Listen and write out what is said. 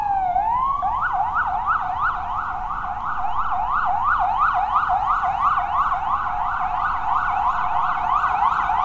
(no speech)